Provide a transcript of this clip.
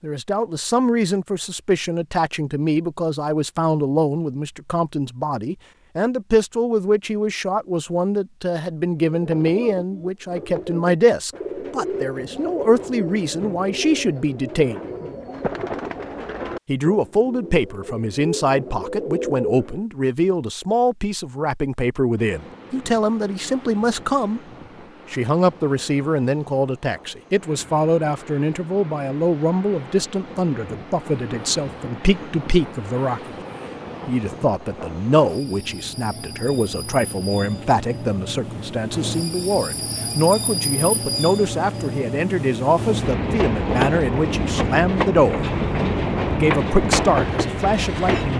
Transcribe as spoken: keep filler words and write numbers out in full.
There is doubtless some reason for suspicion attaching to me because I was found alone with Mister Compton's body, and the pistol with which he was shot was one that uh, had been given to me and which I kept in my desk. But there is no earthly reason why she should be detained." He drew a folded paper from his inside pocket, which, when opened, revealed a small piece of wrapping paper within. "You tell him that he simply must come." She hung up the receiver and then called a taxi. It was followed after an interval by a low rumble of distant thunder that buffeted itself from peak to peak of the Rocky. Edith thought that the "no" which he snapped at her was a trifle more emphatic than the circumstances seemed to warrant. Nor could she help but notice after he had entered his office the vehement manner in which he slammed the door. It gave a quick start as a flash of lightning